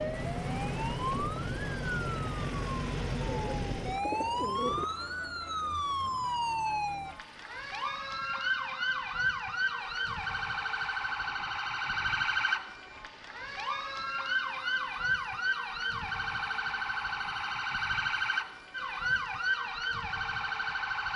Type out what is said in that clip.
(no speech)